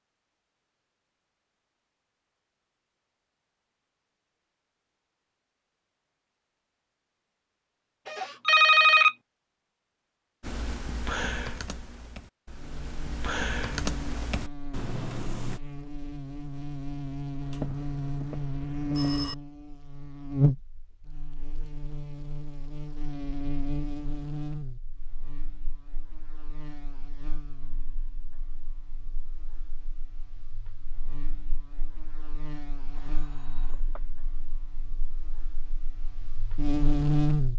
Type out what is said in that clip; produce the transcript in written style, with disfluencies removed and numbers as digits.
(no speech)